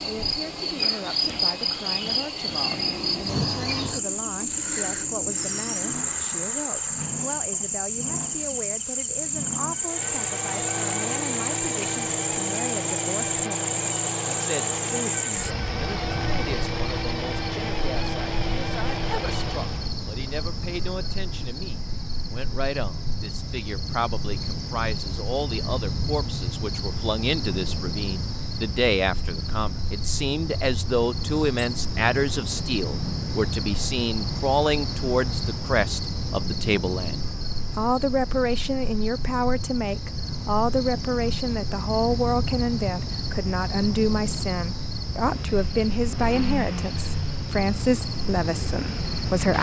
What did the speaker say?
We appeared to be interrupted by the crying of Archibald, and then turning to the lawn to ask what was the matter, she awoke. "Well, Isabel, you must be aware that it is an awful sacrifice for a man in my position to marry a divorced woman." I said, "Thank you, Rosamond. It is one of the most jackass ideas I ever struck." But he never paid no attention to me. Went right on. "This figure probably comprises all the other corpses which were flung into this ravine the day after the comet." It seemed as though two immense adders of steel were to be seen crawling towards the crest of the tableland. "All the reparation in your power to make, all the reparation that the whole world can invent, could not undo my sin. It ought to have been his by inheritance." Frances Levison was her